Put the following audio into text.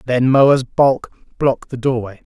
Then Moa's bulk blocked the doorway.